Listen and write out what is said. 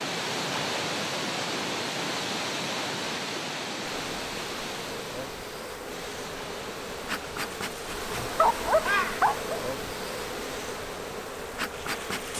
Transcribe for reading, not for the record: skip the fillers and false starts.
(no speech)